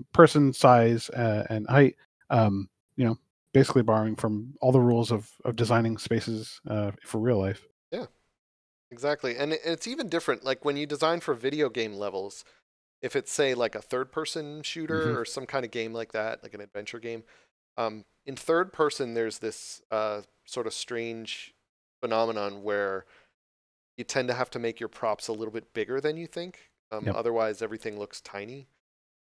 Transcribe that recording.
person size and height. Basically borrowing from all the rules of designing spaces for real life. Yeah, exactly. And it's even different. Like when you design for video game levels, if it's say like a third-person shooter or some kind of game like that, like an adventure game, in third person there's this sort of strange phenomenon where you tend to have to make your props a little bit bigger than you think. Otherwise, everything looks tiny.